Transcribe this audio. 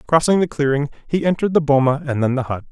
Crossing the clearing, he entered the boma and then the hut.